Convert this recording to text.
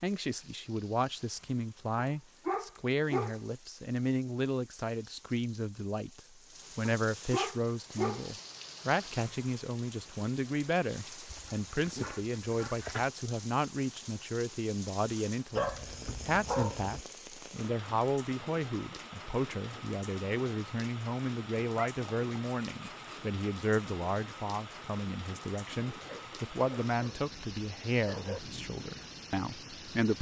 Anxiously she would watch the skimming fly, squaring her lips and emitting little excited screams of delight whenever a fish rose to nibble. Rat catching is only just 1 degree better, and principally enjoyed by cats who have not reached maturity in body and intellect. Cats, in fact, in their hobble-de-hoyhood. A poacher, the other day, was returning home in the grey light of early morning, when he observed a large fox coming in his direction, with what the man took to be a hare over his shoulder. Now, and the